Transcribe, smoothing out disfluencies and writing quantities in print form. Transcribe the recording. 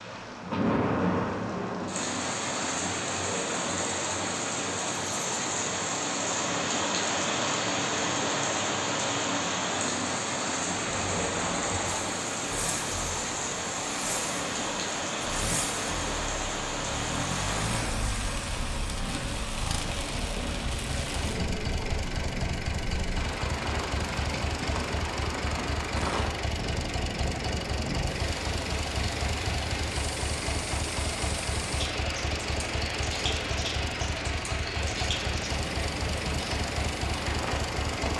(no speech)